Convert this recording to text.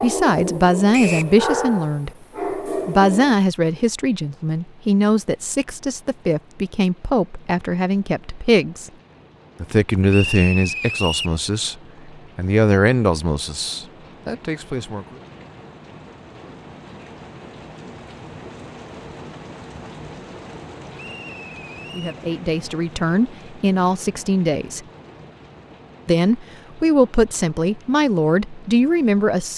Besides, Bazin is ambitious and learned. Bazin has read history, gentlemen. He knows that Sixtus V became pope after having kept pigs. The thick end of the thin is exosmosis, and the other endosmosis. That takes place more quickly. You have 8 days to return, in all 16 days. Then, we will put simply, my lord, do you remember a